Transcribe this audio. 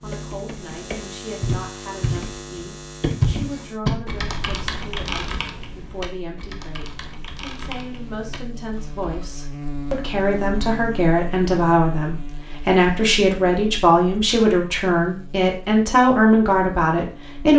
On a cold night, when she had not had enough to eat, she would draw the bird close to her mouth before the empty crate, and say in the most intense voice, would carry them to her garret and devour them. And after she had read each volume, she would return it and tell Ermengarde about it in